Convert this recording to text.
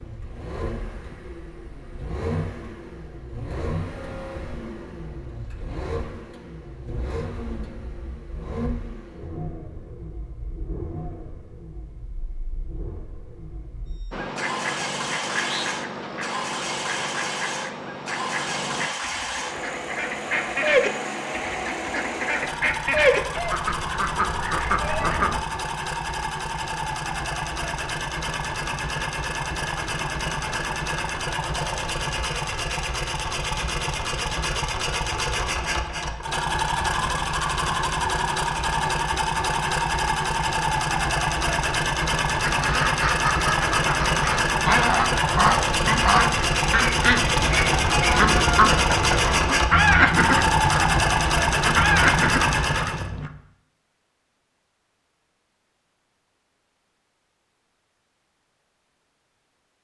(no speech)